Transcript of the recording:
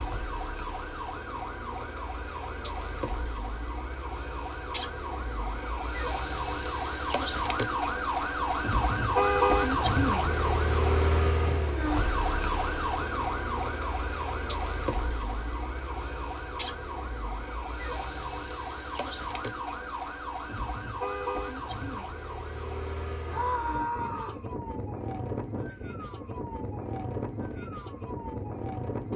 (no speech)